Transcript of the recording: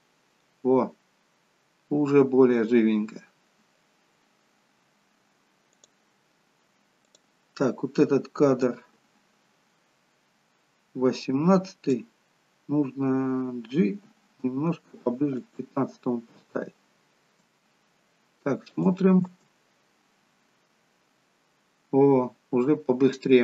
Во, уже более живенько. Так, вот этот кадр 18 нужно G немножко поближе к 15 поставить. Так, смотрим. О, уже побыстрее.